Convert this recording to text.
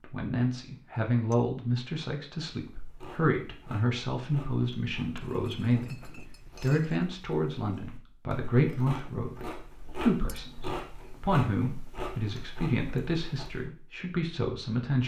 when Nancy, having lulled Mr. Sikes to sleep, hurried on her self-imposed mission to Rose Maylie, there advanced towards London, by the Great North Road, 2 persons, upon whom it is expedient that this history should bestow some attention.